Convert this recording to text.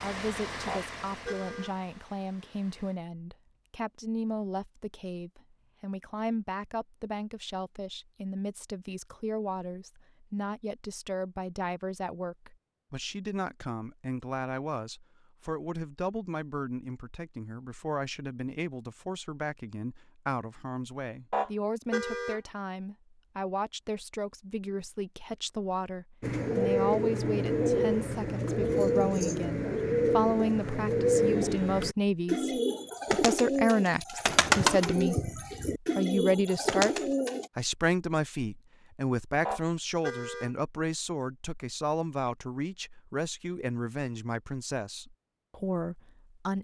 Our visit to this opulent giant clam came to an end. Captain Nemo left the cave, and we climbed back up the bank of shellfish in the midst of these clear waters, not yet disturbed by divers at work. But she did not come, and glad I was, for it would have doubled my burden in protecting her before I should have been able to force her back again out of harm's way. The oarsmen took their time. I watched their strokes vigorously catch the water, and they always waited 10 seconds before rowing again, following the practice used in most navies. "Professor Aronnax," he said to me, "are you ready to start?" I sprang to my feet, and with back-thrown shoulders and upraised sword took a solemn vow to reach, rescue, and revenge my princess. Poor,